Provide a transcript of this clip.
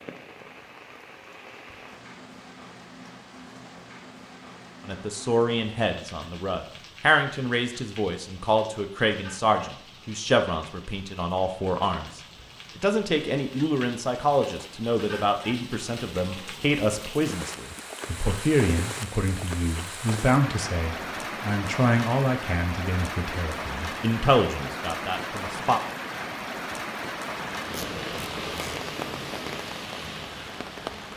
At the saurian heads on the rud, Harrington raised his voice and called to a Kragan sergeant, whose chevrons were painted on all 4 arms. It doesn't take any Ulleran psychologist to know that about 80% of them hate us poisonously. The Porphyrian, according to you, was bound to say, "I am trying all I can to gain for territory." Intelligence got that from a spot.